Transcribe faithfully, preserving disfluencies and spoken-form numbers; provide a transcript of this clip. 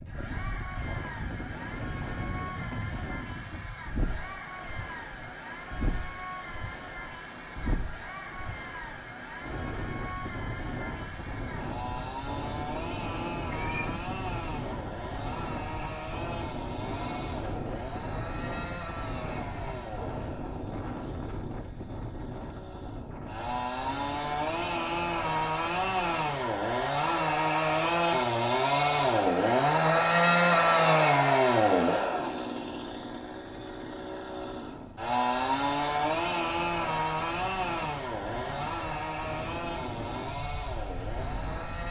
(no speech)